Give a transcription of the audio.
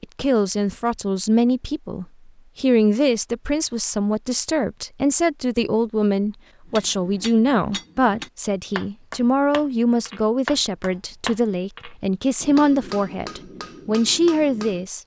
It kills and throttles many people." Hearing this, the prince was somewhat disturbed and said to the old woman, "What shall we do now?" "But," said he, "tomorrow you must go with the shepherd to the lake and kiss him on the forehead." When she heard this,